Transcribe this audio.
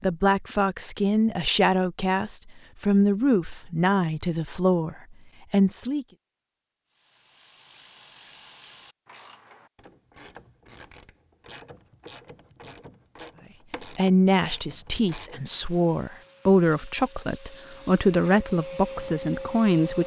the black fox skin a shadow cast from the roof nigh to the floor, and sleek. And gnashed his teeth and swore. Odor of chocolate, or to the rattle of boxes and coins which